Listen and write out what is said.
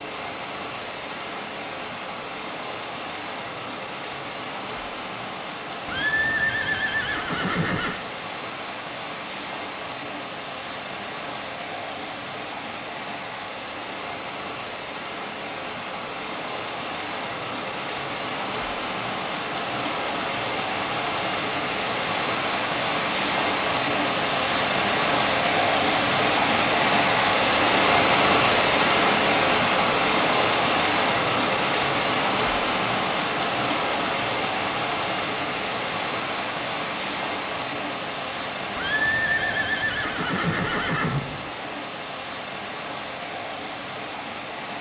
(no speech)